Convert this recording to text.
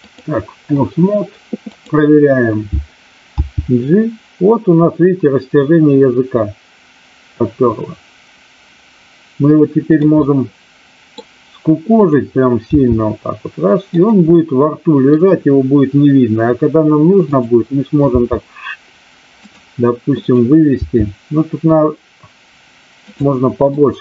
Так, мод проверяем. G. Вот у нас, видите, растяжение языка поперло. Мы его теперь можем скукожить прям сильно вот так вот раз, и он будет во рту лежать, его будет не видно. А когда нам нужно будет, мы сможем так, допустим, вывести. Ну тут можно побольше